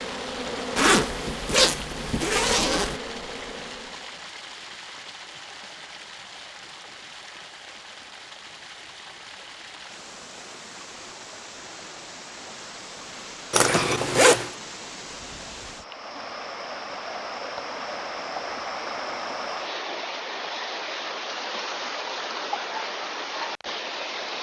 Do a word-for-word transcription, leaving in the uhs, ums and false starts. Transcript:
(no speech)